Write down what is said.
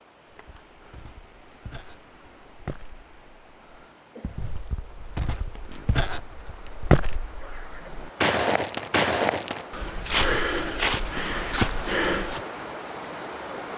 (no speech)